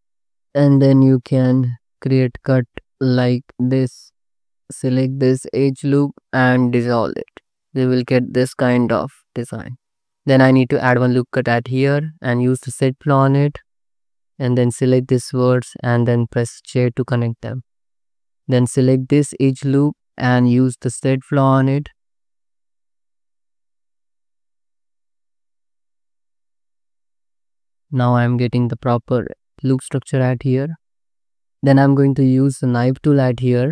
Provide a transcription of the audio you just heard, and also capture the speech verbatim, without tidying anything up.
and then you can create cut like this. Select this edge loop and dissolve it. You will get this kind of design. Then I need to add one loop cut at here and use the set flow on it, and then select these words and then press J to connect them. Then select this edge loop and use the set flow on it. Now I am getting the proper loop structure at here. Then I'm going to use the knife tool at here